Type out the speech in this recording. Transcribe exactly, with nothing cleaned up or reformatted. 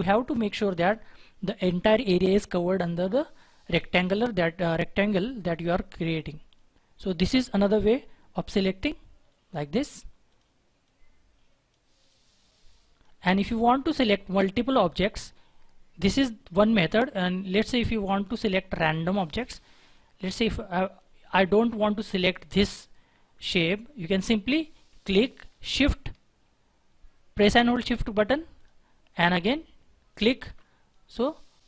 we have to make sure that the entire area is covered under the rectangular that uh, rectangle that you are creating. So this is another way of selecting, like this. And if you want to select multiple objects, this is one method. And let's say if you want to select random objects, let's say if I, I don't want to select this shape, you can simply click shift, press and hold shift button, and again click. So